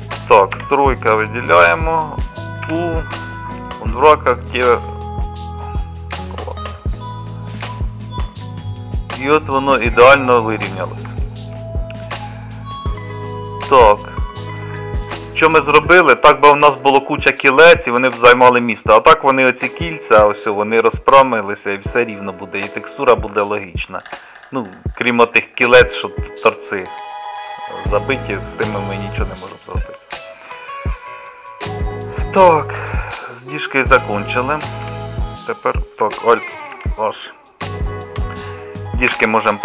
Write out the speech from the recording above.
Так, тройка виділяємо. Он враг активує. І от воно ідеально вирівнялося. Так. Що ми зробили? Так би у нас було куча кілець і вони б займали місто. А так вони оці кільця, ось вони розпрамилися і все рівно буде. І текстура буде логічна. Ну, крім отих кілець, що торці забиті, з тими ми нічого не можемо зробити. Так, з діжкою закінчили. Тепер так, Alt H. Діжки можемо